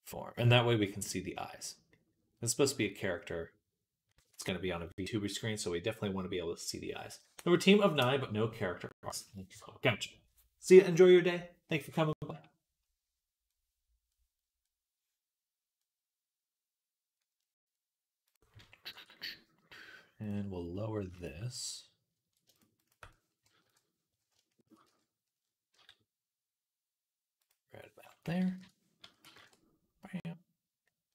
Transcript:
form. And that way we can see the eyes. It's supposed to be a character. It's going to be on a VTuber screen, so we definitely want to be able to see the eyes. We're a team of 9, but no character arts. Gotcha. See you. Enjoy your day. Thanks for coming by. And we'll lower this. Right about there. Bam.